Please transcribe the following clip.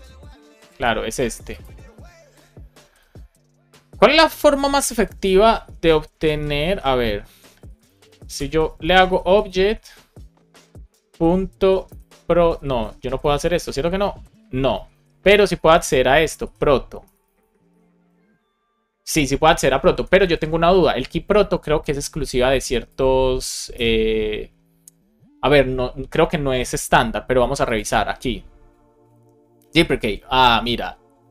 Claro, es este. ¿Cuál es la forma más efectiva de obtener? A ver, si yo le hago object.pro, no, yo no puedo hacer esto, ¿cierto que no? No, pero sí puedo acceder a esto, proto. Sí puedo acceder a proto, pero yo tengo una duda. El key proto creo que es exclusiva de ciertos... a ver, no, creo que no es estándar, pero vamos a revisar aquí. JPK, mira.